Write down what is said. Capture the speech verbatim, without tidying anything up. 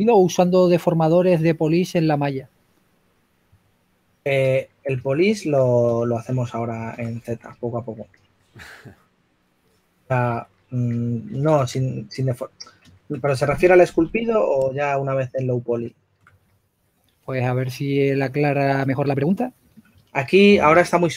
usando deformadores de polish en la malla? Eh, el polish lo, lo hacemos ahora en Z, poco a poco. O sea, mmm, no, sin, sin ¿pero se refiere al esculpido o ya una vez en low poly? Pues a ver si él aclara mejor la pregunta. Aquí ahora está muy